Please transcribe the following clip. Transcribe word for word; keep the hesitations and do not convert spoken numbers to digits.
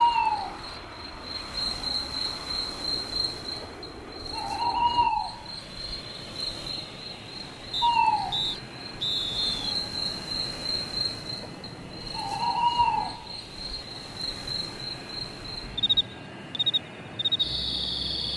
(no speech)